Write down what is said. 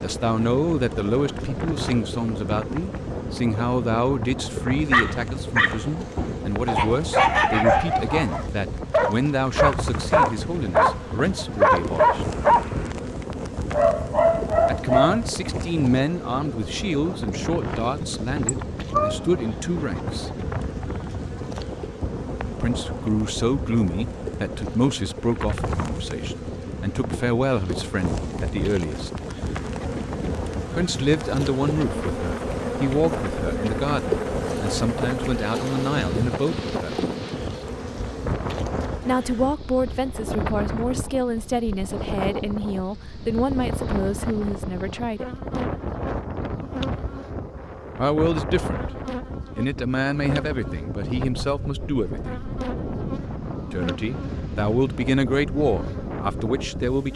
Dost thou know that the lowest people sing songs about thee, sing how thou didst free the attackers from prison, and what is worse, they repeat again that, when thou shalt succeed his holiness, rents will be abolished. At command, 16 men armed with shields and short darts landed and stood in 2 ranks. The prince grew so gloomy that Tutmosis broke off the conversation and took farewell of his friend at the earliest. The prince lived under one roof with her. He walked with her in the garden and sometimes went out on the Nile in a boat with her. Now to walk board fences requires more skill and steadiness of head and heel than one might suppose who has never tried it. Our world is different. In it a man may have everything, but he himself must do everything. Eternity, thou wilt begin a great war, after which there will be